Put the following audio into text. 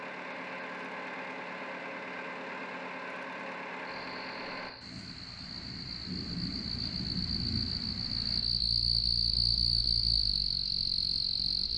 (no speech)